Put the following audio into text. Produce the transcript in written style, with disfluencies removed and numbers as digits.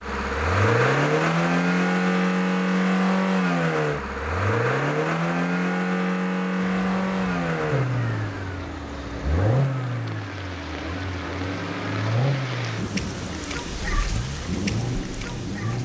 (no speech)